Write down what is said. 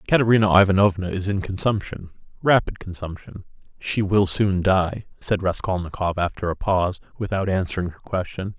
Katerina Ivanovna is in consumption, rapid consumption. She will soon die, said Raskolnikov after a pause, without answering her question.